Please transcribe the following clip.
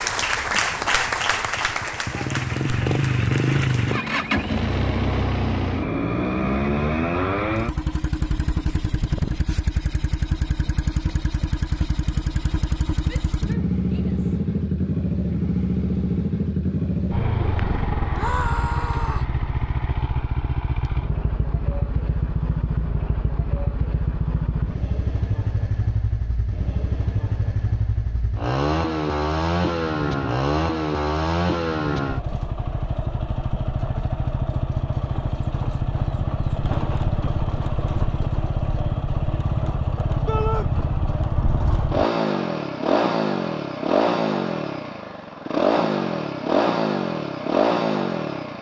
(no speech)